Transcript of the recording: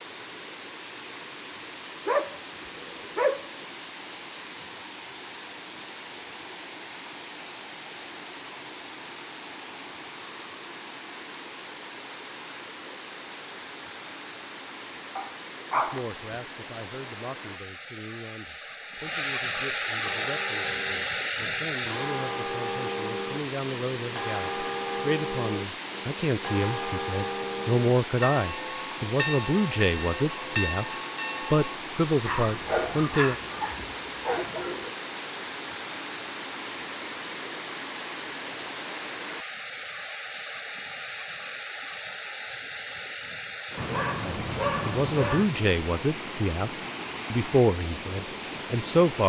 More to ask if I heard the mockingbird singing and thinking it would get in the direction of the bird. But then the owner of the plantation was coming down the road at a gallop, straight upon me. "I can't see him," he said. "No more could I." "It wasn't a blue jay, was it?" he asked. "But, quibbles apart, one thing..." "It wasn't a blue jay, was it?" he asked. "Before," he said. "And so far